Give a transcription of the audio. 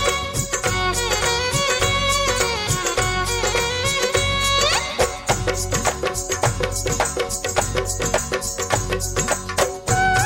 (no speech)